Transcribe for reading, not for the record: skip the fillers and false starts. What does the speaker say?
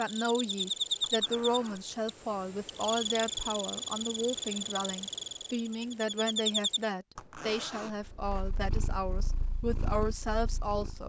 But know ye that the Romans shall fall with all their power on the Wolfing dwelling, deeming that when they have that, they shall have all that is ours, with ourselves also.